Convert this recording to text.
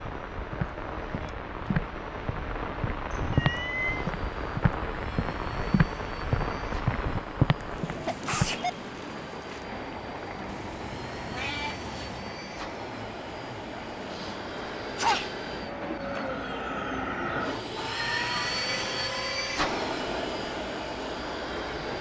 (no speech)